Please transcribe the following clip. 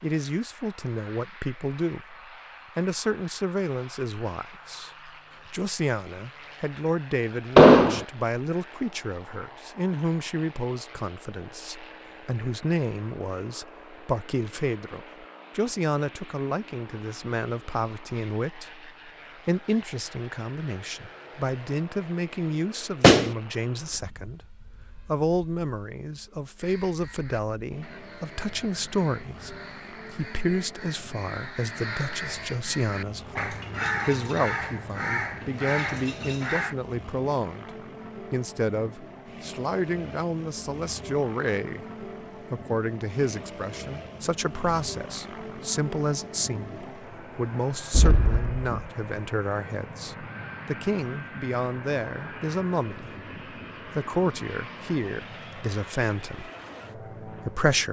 It is useful to know what people do, and a certain surveillance is wise. Josiana had Lord David watched by a little creature of hers, in whom she reposed confidence, and whose name was Barkilphedro. Josiana took a liking to this man of poverty and wit, an interesting combination. By dint of making use of the name of James II, of old memories, of fables of fidelity, of touching stories, he pierced as far as the Duchess Josiana's heart. His route, you find, began to be indefinitely prolonged, instead of sliding down the celestial ray, according to his expression. Such a process, simple as it seemed, would most certainly not have entered our heads. The king, beyond there, is a mummy. The courtier, here, is a phantom. The pressure